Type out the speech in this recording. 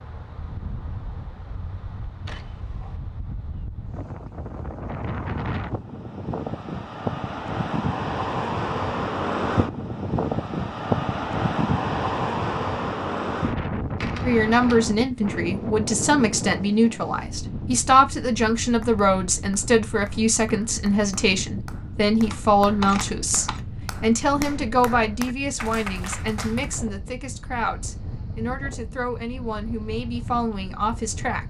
Your numbers in infantry would to some extent be neutralized. He stopped at the junction of the roads and stood for a few seconds in hesitation. Then he followed Malchus, and tell him to go by devious windings and to mix in the thickest crowds, in order to throw anyone who may be following off his track.